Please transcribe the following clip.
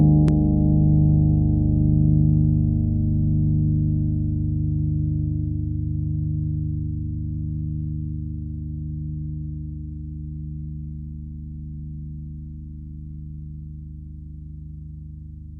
(no speech)